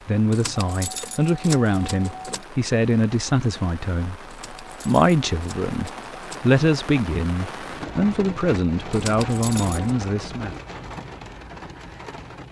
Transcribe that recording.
Then with a sigh, and looking around him, he said in a dissatisfied tone, "My children, let us begin, and for the present put out of our minds this matter."